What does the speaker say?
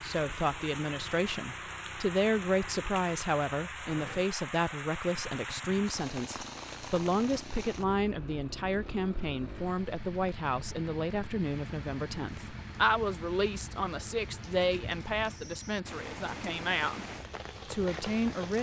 So thought the administration. To their great surprise, however, in the face of that reckless and extreme sentence, the longest picket line of the entire campaign formed at the White House in the late afternoon of November 10th. I was released on the 6th day and passed the dispensary as I came out. To obtain a writ